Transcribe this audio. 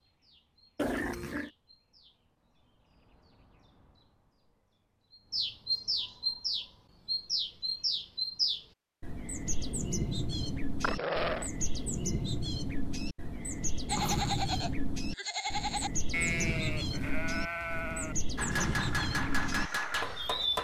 (no speech)